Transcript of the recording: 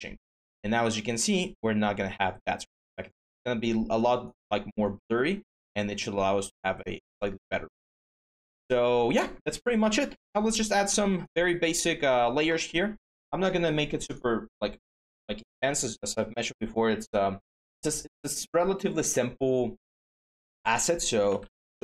And now, as you can see, we're not going to have that. It's going to be a lot more blurry, and it should allow us to have a slightly better. So yeah, that's pretty much it. Now let's just add some very basic layers here. I'm not going to make it super intense, as I've mentioned before. It's relatively simple asset, so